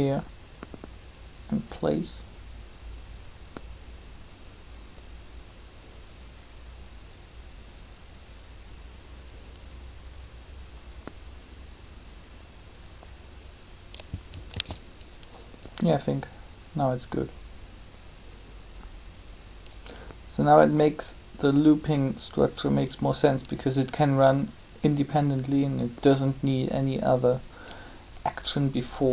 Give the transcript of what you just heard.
here and place. Yeah, I think now it's good. So now it makes the looping structure makes more sense because it can run independently and it doesn't need any other action before